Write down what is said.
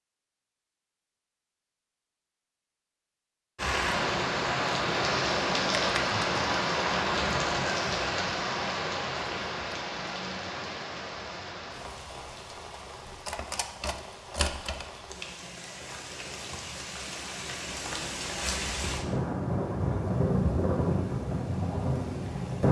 (no speech)